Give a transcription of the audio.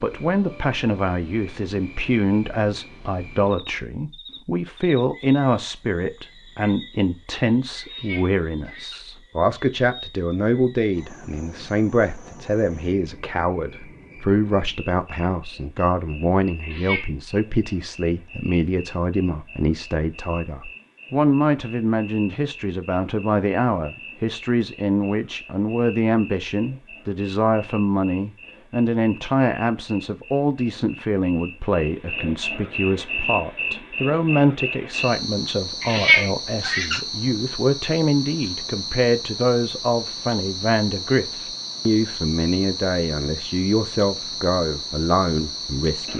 But when the passion of our youth is impugned as idolatry, we feel in our spirit an intense weariness. Or ask a chap to do a noble deed, and in the same breath to tell him he is a coward. Drew rushed about the house and garden, whining and yelping so piteously that Amelia tied him up, and he stayed tied up. One might have imagined histories about her by the hour, histories in which unworthy ambition, the desire for money, and an entire absence of all decent feeling would play a conspicuous part. The romantic excitements of RLS's youth were tame indeed compared to those of Fanny van der Grift. Youth for many a day, unless you yourself go alone and risk it.